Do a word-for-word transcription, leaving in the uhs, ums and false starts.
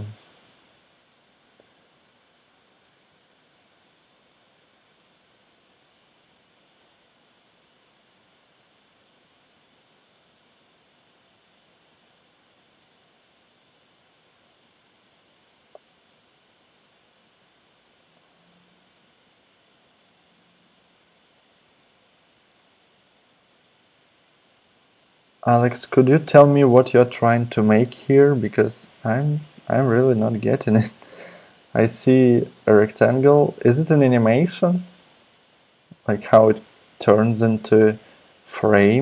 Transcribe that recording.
Alex, could you tell me what you're trying to make here? Because I'm I'm really not getting it. I see a rectangle. Is it an animation? Like how it turns into frame?